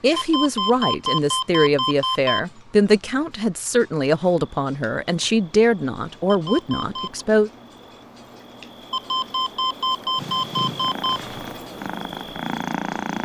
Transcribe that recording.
If he was right in this theory of the affair, then the Count had certainly a hold upon her, and she dared not or would not expose.